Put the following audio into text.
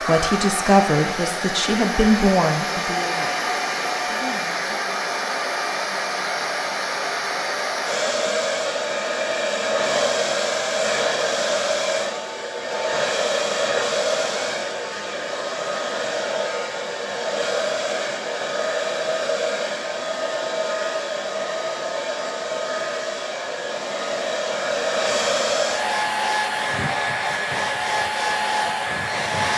What he discovered was that she had been born of the